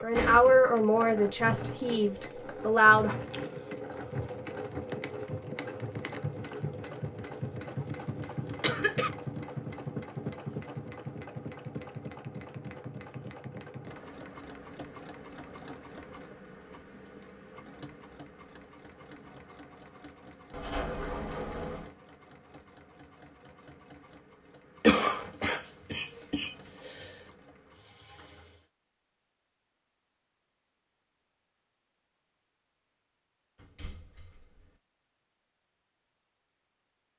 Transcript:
For an hour or more the chest heaved, the loud